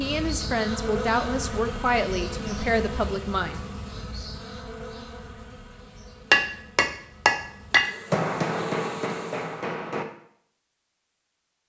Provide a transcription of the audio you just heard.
He and his friends will doubtless work quietly to prepare the public mind.